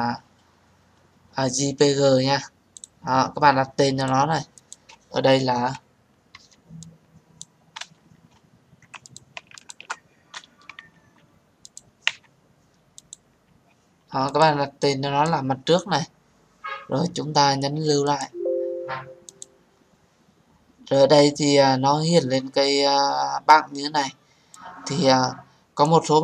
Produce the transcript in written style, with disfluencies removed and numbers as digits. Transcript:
JPG nha. Đó, các bạn đặt tên cho nó này. Ở đây là các bạn đặt tên cho nó là mặt trước này. Rồi chúng ta nhấn lưu lại. Rồi ở đây thì nó hiện lên cái bảng như thế này. Thì có một số